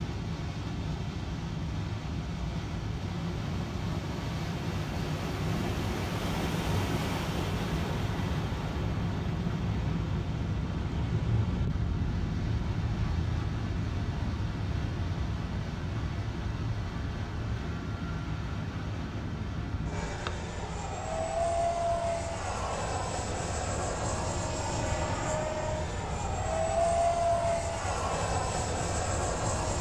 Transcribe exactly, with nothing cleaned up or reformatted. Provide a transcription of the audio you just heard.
(no speech)